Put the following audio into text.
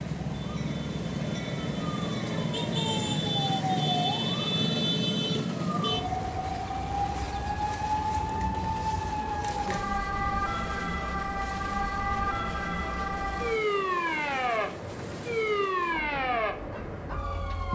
(no speech)